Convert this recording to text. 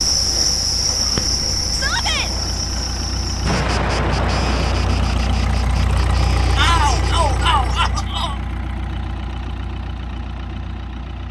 Stop it! Ow! Ow! Ow! Ow!